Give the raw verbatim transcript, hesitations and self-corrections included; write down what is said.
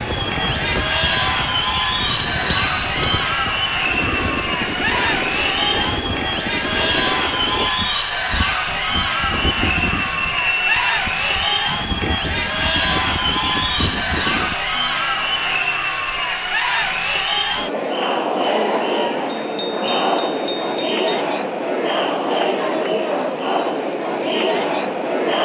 (no speech)